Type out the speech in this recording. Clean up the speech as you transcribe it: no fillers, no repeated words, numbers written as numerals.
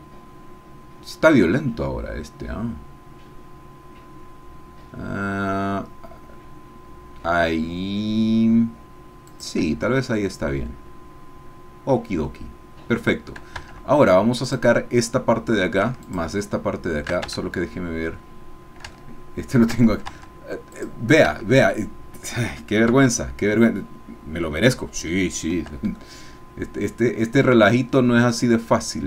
Está violento ahora este, ahí... Sí, tal vez ahí está bien. Okidoki. Perfecto. Ahora vamos a sacar esta parte de acá, más esta parte de acá. Solo que déjeme ver. Este lo tengo aquí. Vea. Qué vergüenza, qué vergüenza. Me lo merezco. Sí. Este relajito no es así de fácil.